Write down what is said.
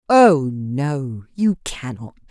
Oh no, you cannot.